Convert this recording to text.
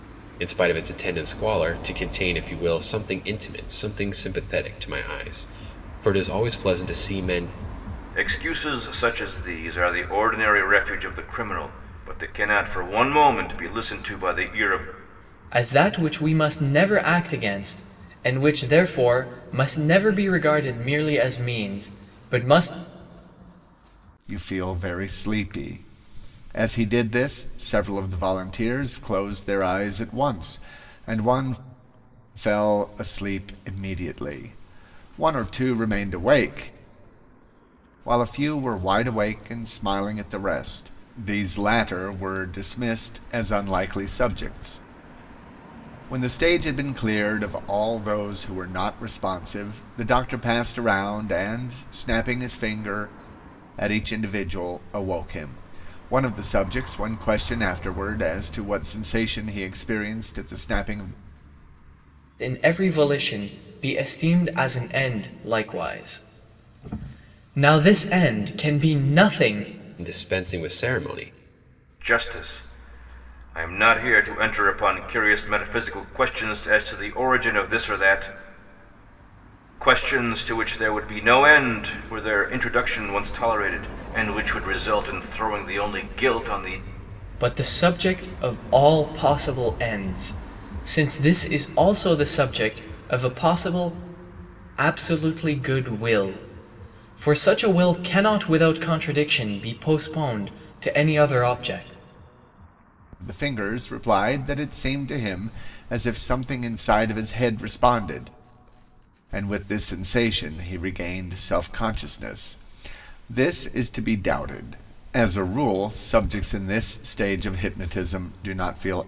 in spite of its attendant squalor, to contain, if you will, something intimate, something sympathetic to my eyes. For it is always pleasant to see men. Excuses such as these are the ordinary refuge of the criminal, but they cannot for one moment be listened to by the ear of... As that which we must never act against, and which, therefore, must never be regarded merely as means, but must... You feel very sleepy. As he did this, several of the volunteers closed their eyes at once, and one fell asleep immediately. 1 or 2 remained awake, while a few were wide awake and smiling at the rest. These latter were dismissed as unlikely subjects. When the stage had been cleared of all those who were not responsive, the doctor passed around and, snapping his finger at each individual, awoke him. One of the subjects, when questioned afterward as to what sensation he experienced at the snapping of... In every volition be esteemed as an end likewise. Now this end can be nothing in dispensing with ceremony. Justice. I am not here to enter upon curious metaphysical questions as to the origin of this or that. Questions to which there would be no end were their introduction once tolerated, and which would result in throwing the only guilt on the... But the subject of all possible ends, since this is also the subject of a possible, absolutely good will. For such a will cannot without contradiction be postponed to any other object. The fingers replied that it seemed to him as if something inside of his head responded, and with this sensation he regained self-consciousness. This is to be doubted. As a rule, subjects in this stage of hypnotism do not feel